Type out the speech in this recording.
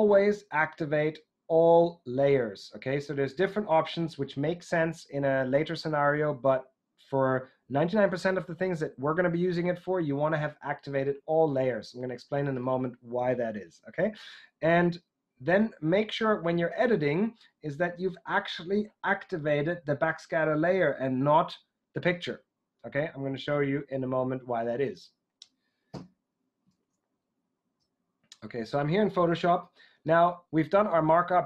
always activate all layers. Okay, so there's different options which make sense in a later scenario, but for 99% of the things that we're going to be using it for, you want to have activated all layers. I'm going to explain in a moment why that is. Okay, and then make sure when you're editing is that you've actually activated the backscatter layer and not the picture. Okay, I'm going to show you in a moment why that is. Okay, so I'm here in Photoshop. Now we've done our markup